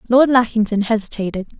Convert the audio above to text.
Lord Lackington hesitated.